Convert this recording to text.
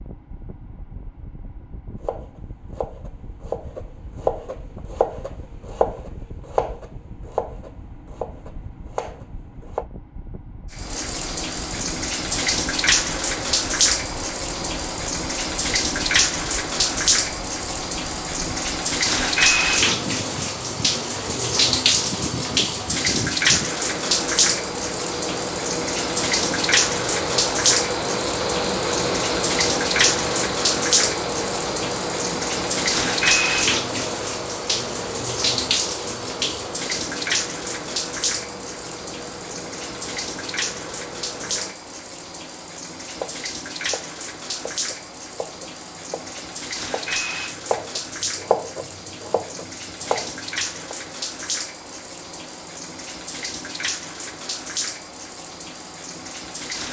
(no speech)